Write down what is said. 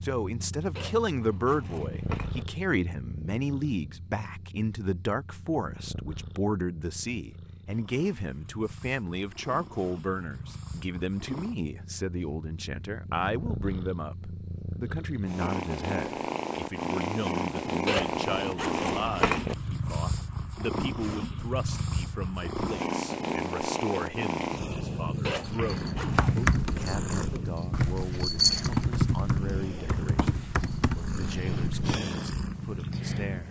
So instead of killing the bird boy, he carried him many leagues back into the dark forest which bordered the sea, and gave him to a family of charcoal burners. "Give them to me," said the old enchanter. "I will bring them up." The countryman nodded his head. "If it were known that the red child is alive," he thought, "the people would thrust me from my place and restore him to his father's throne." Both the cat and the dog were awarded countless honorary decorations. The jailer's keys put him to stare.